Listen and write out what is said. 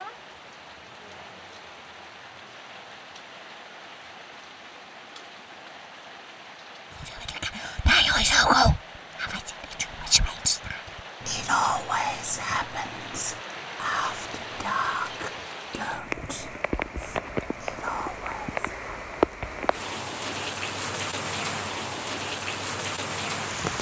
That always happens after dark. Don't. It always.